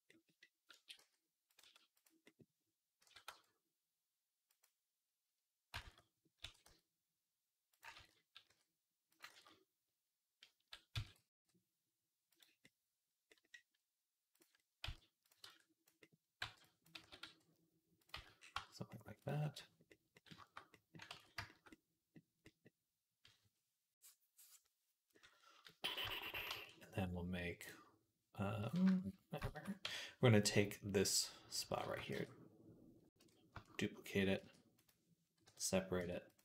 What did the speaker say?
Something like that. And then we'll make, we're going to take this spot right here, duplicate it, separate it,